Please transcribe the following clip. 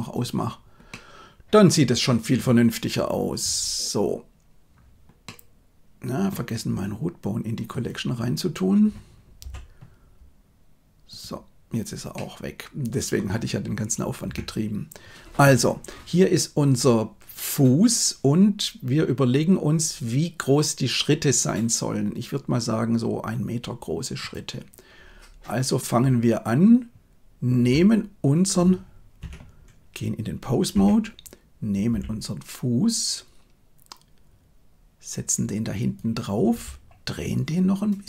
ausmache, dann sieht es schon viel vernünftiger aus. So. Na, vergessen meinen Rootbone in die Collection reinzutun. So, jetzt ist er auch weg. Deswegen hatte ich ja den ganzen Aufwand getrieben. Also, hier ist unser Fuß und wir überlegen uns, wie groß die Schritte sein sollen. Ich würde mal sagen, so 1 Meter große Schritte. Also fangen wir an, gehen in den Pose-Mode, nehmen unseren Fuß, setzen den da hinten drauf, drehen den noch ein